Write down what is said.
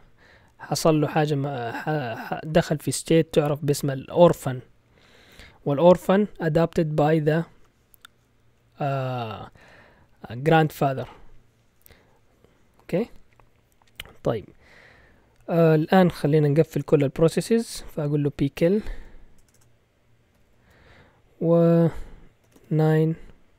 حصل له حاجة دخل في ستيت تعرف باسم الأورفن، والأورفن adopted by the grandfather. اوكي طيب الآن خلينا نقفل كل البروسيسز، فأقول له pkill و 9